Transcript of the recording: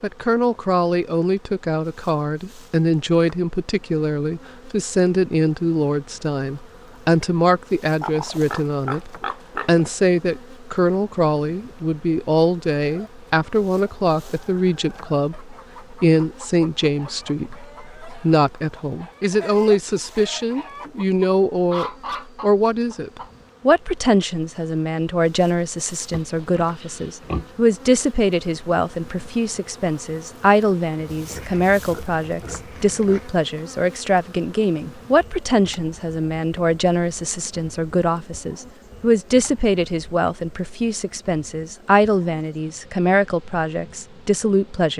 But Colonel Crawley only took out a card, and enjoyed him particularly to send it in to Lord Steyne, and to mark the address written on it, and say that Colonel Crawley would be all day after 1 o'clock at the Regent Club in St. James Street, not at home. Is it only suspicion, you know, or what is it? What pretensions has a man to our generous assistance or good offices, who has dissipated his wealth in profuse expenses, idle vanities, chimerical projects, dissolute pleasures, or extravagant gaming? What pretensions has a man to our generous assistance or good offices, who has dissipated his wealth in profuse expenses, idle vanities, chimerical projects, dissolute pleasures,